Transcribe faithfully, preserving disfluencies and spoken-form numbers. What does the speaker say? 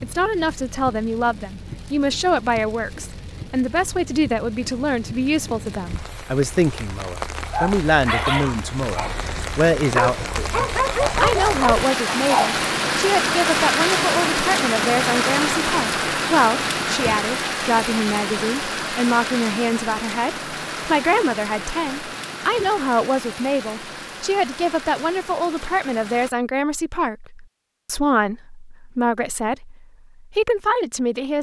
It's not enough to tell them you love them. You must show it by your works. And the best way to do that would be to learn to be useful to them. I was thinking, Moa, when we land at the moon tomorrow, where is our equipment? I know how it was with Mavis. She had to give up that wonderful old apartment of theirs on Gramercy Park. Well, she added, dropping her magazine and locking her hands about her head, my grandmother had ten. I know how it was with Mabel. She had to give up that wonderful old apartment of theirs on Gramercy Park. Swan, Margaret said. He confided to me that he has